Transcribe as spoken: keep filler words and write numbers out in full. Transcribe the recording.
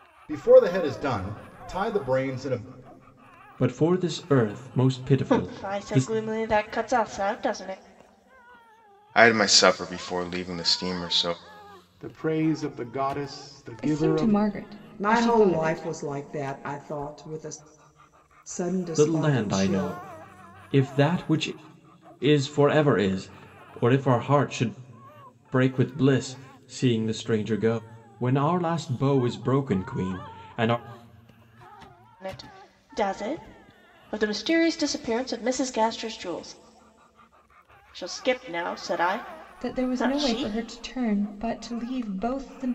Before the head is done, tie the brains in a... But for this earth most pitiful... I said this... gloomily, that cuts out sound, doesn't it? I had my supper before leaving the steamer, so... The praise of the goddess, the giver of... I seem to Margaret. My whole life was like that, I thought, with a sudden despondent chill. The land I know. If that which is forever is, or if our heart should break with bliss, seeing the stranger go. When our last bow is broken, Queen, and our... Does it? Of the mysterious disappearance of Missus Gaster's jewels. She'll skip now, said I. That there was Not no way she. for her to turn, but to leave both the